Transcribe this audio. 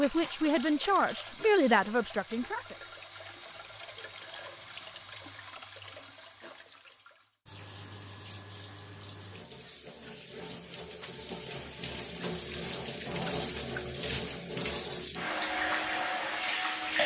with which we had been charged, merely that of obstructing traffic.